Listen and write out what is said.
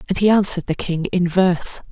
And he answered the king in verse.